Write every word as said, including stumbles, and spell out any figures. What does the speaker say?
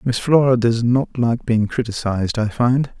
Miss Flora does not like being criticized, I find.